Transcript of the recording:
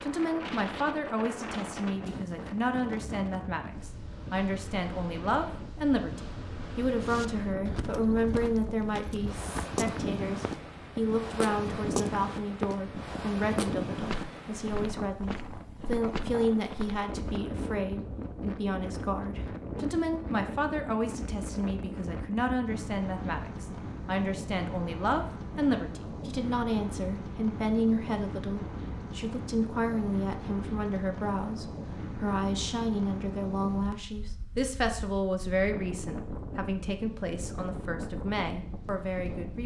Gentlemen, my father always detested me because I could not understand mathematics. I understand only love and liberty. He would have run to her, but remembering that there might be spectators, he looked round towards the balcony door and reddened a little, as he always reddened, feeling that he had to be afraid and be on his guard. Gentlemen, my father always detested me because I could not understand mathematics. I understand only love and liberty. She did not answer, and bending her head a little, she looked inquiringly at him from under her brows, her eyes shining under their long lashes. This festival was very recent, having taken place on the 1st of May, for a very good reason.